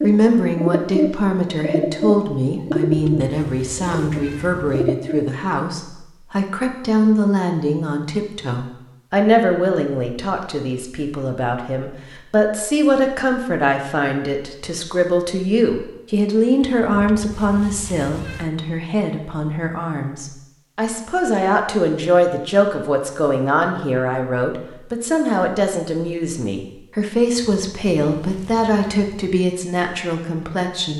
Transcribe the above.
Remembering what Dick Parmenter had told me, that every sound reverberated through the house, I crept down the landing on tiptoe. I never willingly talk to these people about him, but see what a comfort I find it to scribble to you. She had leaned her arms upon the sill and her head upon her arms. I suppose I ought to enjoy the joke of what's going on here, I wrote, but somehow it doesn't amuse me. Her face was pale, but that I took to be its natural complexion.